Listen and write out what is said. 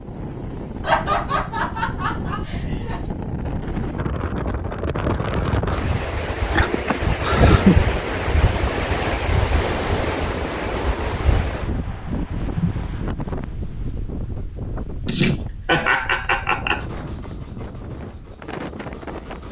(no speech)